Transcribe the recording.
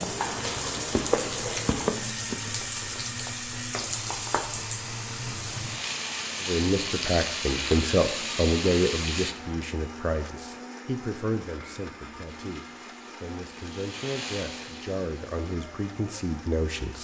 In Mr. Paxton himself on the day of the distribution of prizes. He preferred them simply tattooed, and this conventional dress jarred on his preconceived notions.